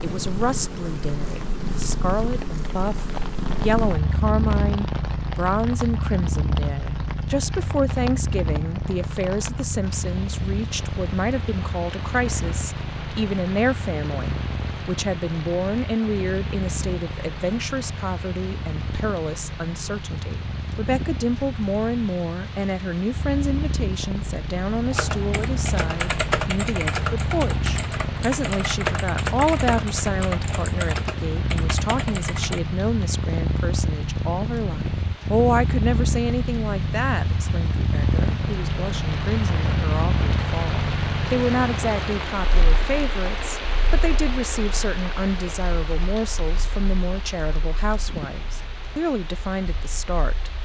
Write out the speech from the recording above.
It was a rustly day, scarlet and buff, yellow and carmine, bronze and crimson day. Just before Thanksgiving, the affairs of the Simpsons reached what might have been called a crisis, even in their family, which had been born and reared in a state of adventurous poverty and perilous uncertainty. Rebecca dimpled more and more, and at her new friend's invitation sat down on a stool at his side near the edge of the porch. Presently she forgot all about her silent partner at the gate and was talking as if she had known this grand personage all her life. "Oh, I could never say anything like that," exclaimed Rebecca, who was blushing crimson at her awkward fall. They were not exactly popular favorites, but they did receive certain undesirable morsels from the more charitable housewives, clearly defined at the start.